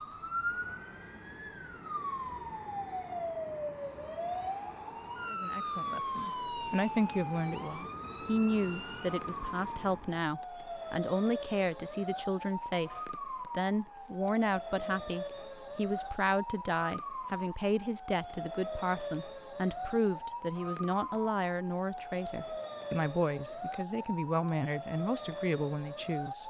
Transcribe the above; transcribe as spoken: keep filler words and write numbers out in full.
That was an excellent lesson, and I think you have learned it well. He knew that it was past help now, and only cared to see the children safe. Then, worn out but happy, he was proud to die, having paid his debt to the good parson, and proved that he was not a liar nor a traitor. My boys, because they can be well-mannered and most agreeable when they choose.